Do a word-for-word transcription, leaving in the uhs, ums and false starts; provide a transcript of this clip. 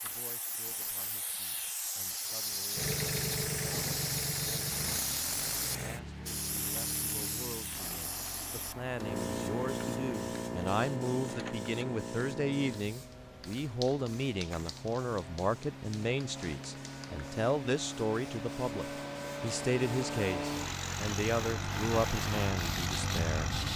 The boy stood upon his feet, and suddenly left to a world tour. The planning is yours to do, and I move that beginning with Thursday evening, we hold a meeting on the corner of Market and Main Streets and tell this story to the public. He stated his case, and the other threw up his hands in despair.